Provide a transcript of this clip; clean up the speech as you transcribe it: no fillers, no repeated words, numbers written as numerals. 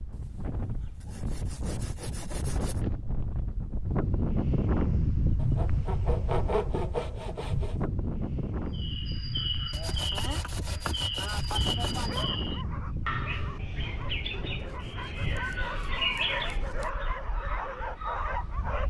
(no speech)